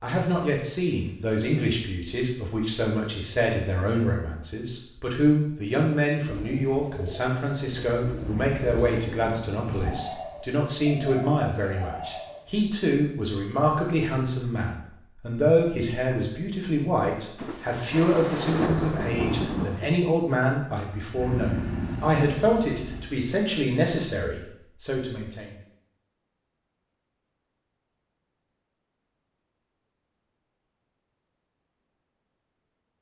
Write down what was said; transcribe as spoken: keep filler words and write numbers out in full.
I have not yet seen those English beauties of which so much is said in their own romances, but whom the young men from New York and San Francisco who make their way to Gladstonopolis do not seem to admire very much. He, too, was a remarkably handsome man, and though his hair was beautifully white, had fewer of the symptoms of age than any old man I had before known. I had felt it to be essentially necessary so to maintain